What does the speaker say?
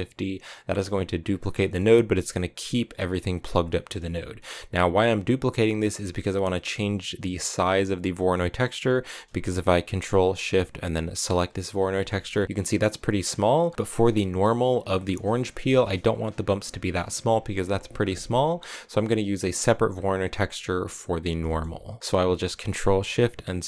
50. That is going to duplicate the node, but it's going to keep everything plugged up to the node. Now, why I'm duplicating this is because I want to change the size of the Voronoi texture, because if I Control Shift and then select this Voronoi texture, you can see that's pretty small, but for the normal of the orange peel, I don't want the bumps to be that small because that's pretty small. So I'm going to use a separate Voronoi texture for the normal. So I will just Control Shift and